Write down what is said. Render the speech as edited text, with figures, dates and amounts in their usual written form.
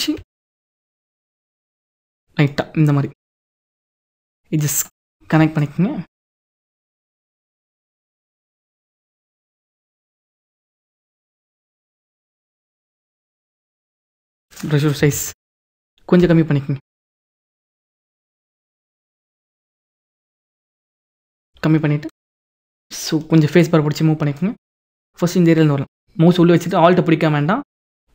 லைட்டாக இந்த மாதிரி இது கனெக்ட் பண்ணிக்கோங்க. ப்ரஷ் சைஸ் கொஞ்சம் கம்மி பண்ணிக்கோங்க. கம்மி பண்ணிவிட்டு ஸோ கொஞ்சம் ஃபேஸ் பார் பிடிச்சி மூவ் பண்ணிக்கோங்க. ஃபஸ்ட் இந்த ஏரியாவில் வரலாம். மவுஸ் உள்ளே வச்சுட்டு ஆல்ட்டை பிடிக்க வேண்டாம்,